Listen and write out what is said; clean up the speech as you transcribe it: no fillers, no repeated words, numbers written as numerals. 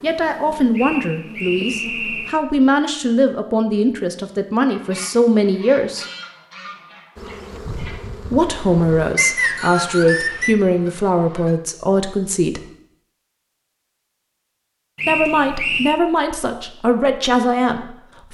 Yet I often wonder, Louise, how we managed to live upon the interest of that money for so many years. What Homer Rose? Asked Ruth, humoring the flower poet's odd conceit. Never mind such, a wretch as I am.